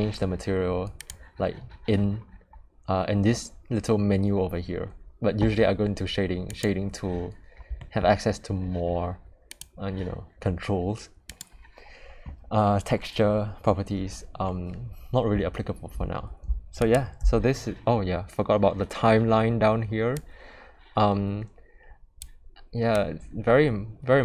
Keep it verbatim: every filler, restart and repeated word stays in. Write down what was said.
change the material like in uh, in this little menu over here. But usually I go into shading shading to have access to more uh, you know, controls. Uh, texture properties, um, not really applicable for now. So yeah, so this is, oh yeah, forgot about the timeline down here. Um, yeah, very very